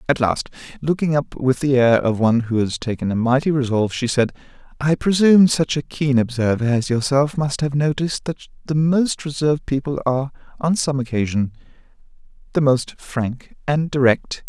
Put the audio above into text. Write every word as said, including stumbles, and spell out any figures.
At last, looking up with the air of one who has taken a mighty resolve, she said, "I presume such a keen observer as yourself must have noticed that the most reserved people are, on some occasion, the most frank and direct